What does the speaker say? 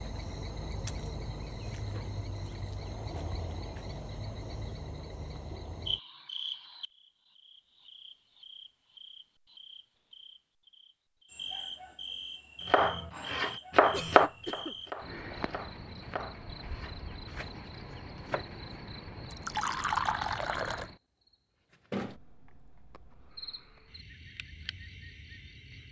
(no speech)